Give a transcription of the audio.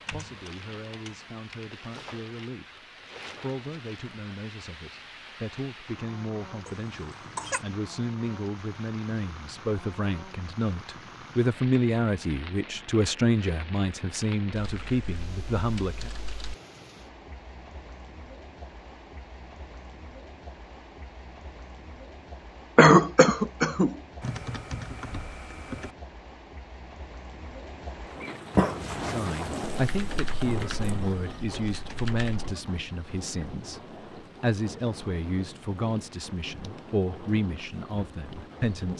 Possibly her elders found her departure a relief, for although they took no notice of it, their talk became more confidential, and was soon mingled with many names, both of rank and note, with a familiarity which to a stranger might have seemed out of keeping with the humbler cat. I think that here the same word is used for man's dismission of his sins, as is elsewhere used for God's dismission or remission of them, penance